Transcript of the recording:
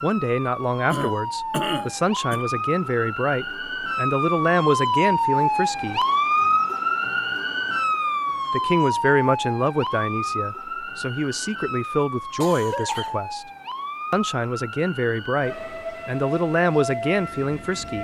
One day, not long afterwards, the sunshine was again very bright, and the little lamb was again feeling frisky. The king was very much in love with Dionysia, so he was secretly filled with joy at this request. Sunshine was again very bright, and the little lamb was again feeling frisky.